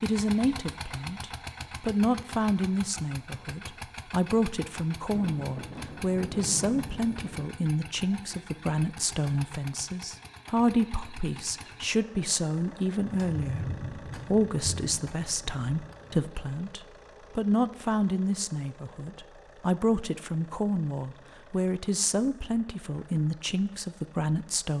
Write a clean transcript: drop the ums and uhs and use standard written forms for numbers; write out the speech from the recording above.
It is a native plant, but not found in this neighbourhood. I brought it from Cornwall, where it is so plentiful in the chinks of the granite stone fences. Hardy poppies should be sown even earlier. August is the best time to plant, but not found in this neighbourhood. I brought it from Cornwall, where it is so plentiful in the chinks of the granite stone